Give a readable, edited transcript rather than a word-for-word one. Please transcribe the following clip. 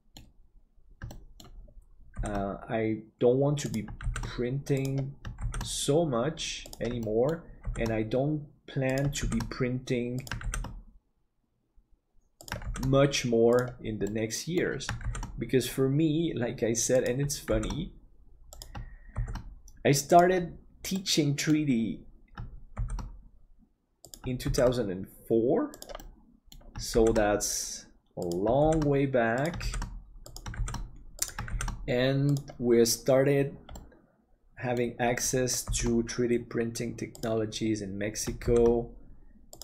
I don't want to be printing so much anymore, and I don't plan to be printing much more in the next years, because for me, like I said, and it's funny, I started teaching 3D in 2004, so that's a long way back, and we started having access to 3D printing technologies in Mexico